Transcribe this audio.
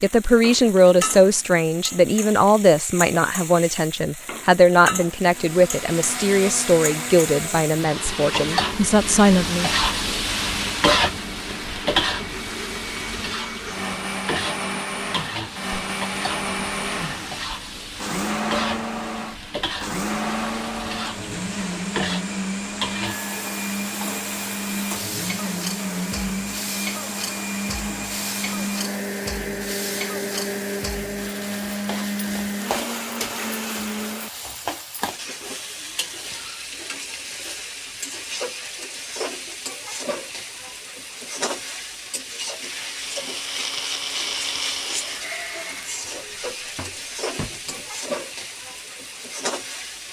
Yet the Parisian world is so strange that even all this might not have won attention had there not been connected with it a mysterious story gilded by an immense fortune. He sat silently.